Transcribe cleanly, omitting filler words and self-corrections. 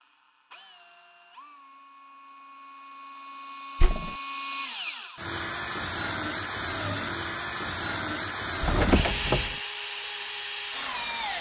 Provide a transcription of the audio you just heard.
(no speech)